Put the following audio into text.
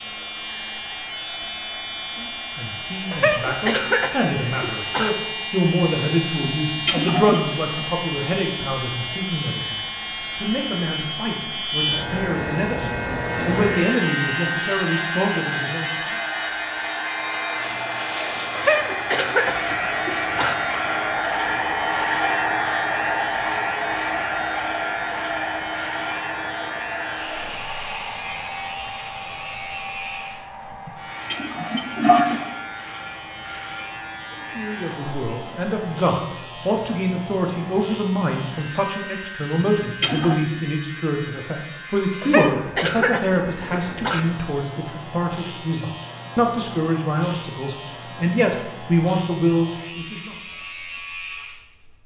Tea and tobacco, and there's a matter of course, no more than habitual use of the drugs like the popular headache powders and sleeping medicine, can make a man fight when despair is inevitable, and when the enemy is necessarily stronger than his own. Of the world and of God ought to gain authority over the mind from such an external motive, the belief in its curative effect. For the cure, the psychotherapist has to aim towards the cathartic result, not discouraged by obstacles, and yet we want the will which is not.